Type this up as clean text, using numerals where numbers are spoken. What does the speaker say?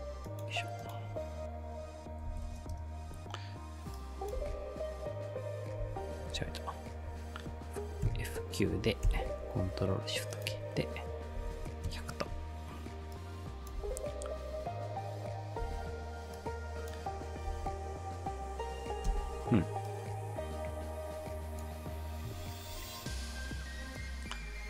いしょ。間違えた。F9 でコントロールシフト切って100と。